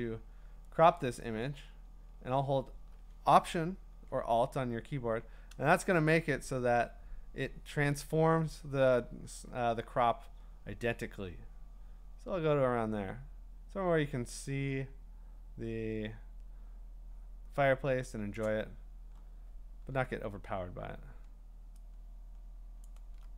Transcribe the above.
to crop this image, and I'll hold Option or Alt on your keyboard, and that's going to make it so that it transforms the crop identically. So I'll go to around there, somewhere you can see the fireplace and enjoy it, but not get overpowered by it.